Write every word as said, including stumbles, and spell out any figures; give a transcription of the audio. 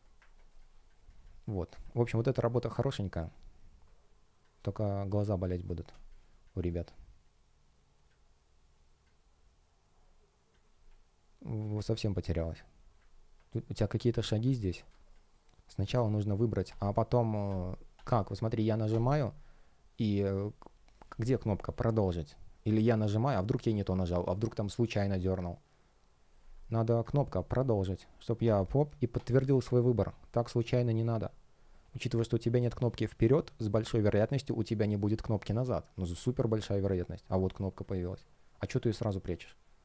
Вот. В общем, вот эта работа хорошенькая. Только глаза болеть будут у ребят. Совсем потерялась. У тебя какие-то шаги здесь. Сначала нужно выбрать, а потом как? Вот смотри, я нажимаю, и где кнопка «Продолжить»? Или я нажимаю, а вдруг я не то нажал, а вдруг там случайно дернул. Надо кнопка «Продолжить», чтобы я поп и подтвердил свой выбор. Так случайно не надо. Учитывая, что у тебя нет кнопки «Вперед», с большой вероятностью у тебя не будет кнопки «Назад». Ну, супер большая вероятность. А вот кнопка появилась. А что ты ее сразу прячешь?